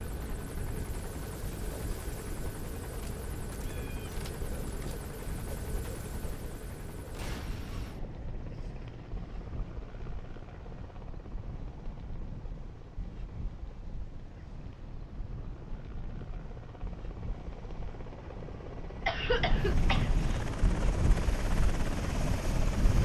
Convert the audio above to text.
(no speech)